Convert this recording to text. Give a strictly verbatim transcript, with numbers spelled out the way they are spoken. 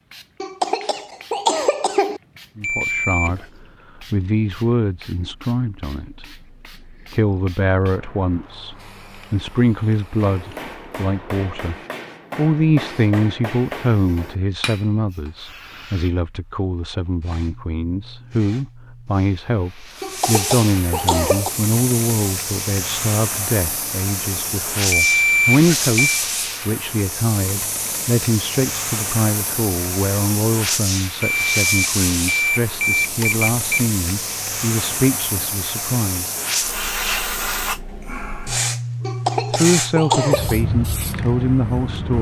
Potsherd with these words inscribed on it: "Kill the bearer at once, and sprinkle his blood like water." All these things he brought home to his seven mothers, as he loved to call the seven blind queens, who, by his help, lived on in their dungeon when all the world thought they had starved to death ages before. And when his host, richly attired, led him straight to the private hall where on royal thrones sat the seven queens, dressed as he had last seen them, he was speechless with surprise. Threw herself at his feet and told him the whole story.